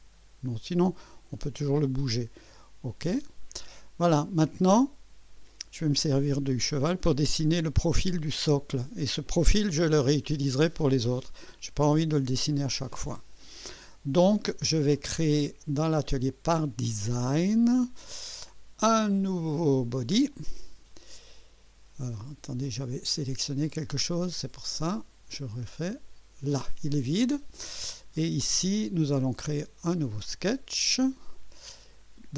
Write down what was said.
Non, sinon, on peut toujours le bouger. OK. Voilà, maintenant, je vais me servir du cheval pour dessiner le profil du socle. Et ce profil, je le réutiliserai pour les autres. Je n'ai pas envie de le dessiner à chaque fois. Donc, je vais créer dans l'atelier par design un nouveau body. Alors, attendez, j'avais sélectionné quelque chose, c'est pour ça. Je refais. Là, il est vide. Et ici, nous allons créer un nouveau sketch.